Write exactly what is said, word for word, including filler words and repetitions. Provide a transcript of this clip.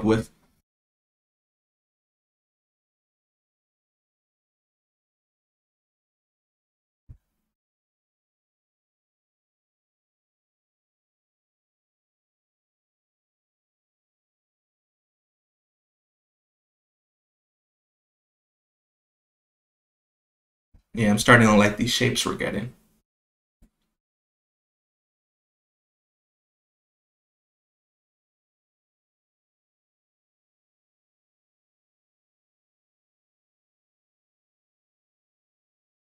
with. Yeah, I'm starting to like these shapes we're getting.